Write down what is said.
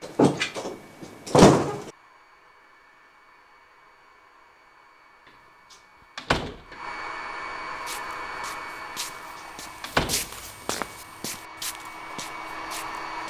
(no speech)